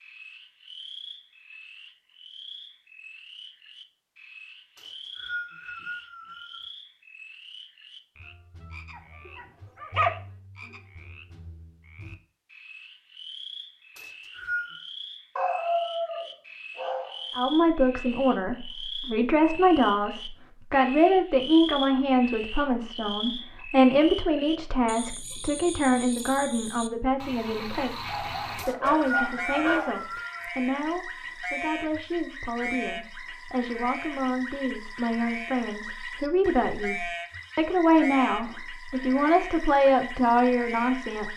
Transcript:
Held my books in order, redressed my dolls, got rid of the ink on my hands with pumice stone, and in between each task took a turn in the garden on the passing of any plate, but always with the same result. And now, may God bless you, Paula dear, as you walk among these, my young friends, who read about you. Take it away now. If you want us to play up to all your nonsense,